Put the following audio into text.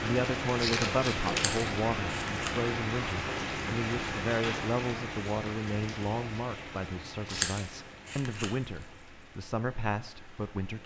In the other corner was a butter pot to hold water in frozen winter, and in which the various levels of the water remained long marked by the surface of ice. End of the winter. The summer passed, but winter